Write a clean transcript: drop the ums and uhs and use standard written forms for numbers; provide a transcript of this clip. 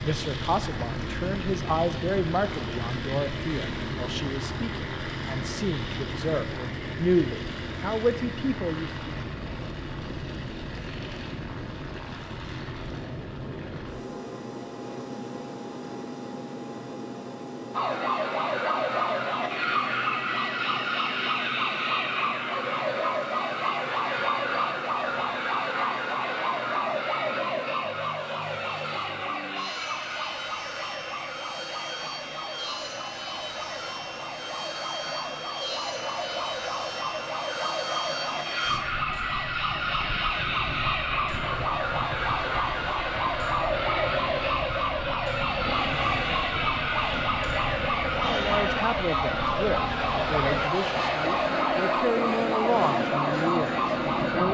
Mr. Casaubon turned his eyes very markedly on Dorothea while she was speaking, and seemed to observe her newly. "How witty people you capital things which, though they judiciously, will carry one along for many years.